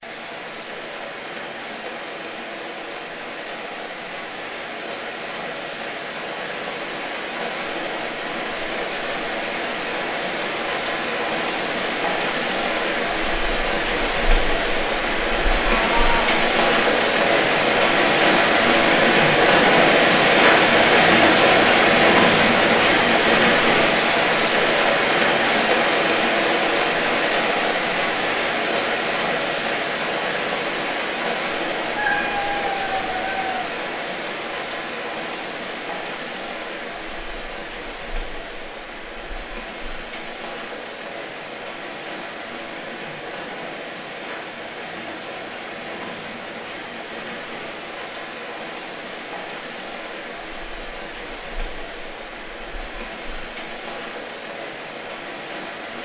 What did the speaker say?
(no speech)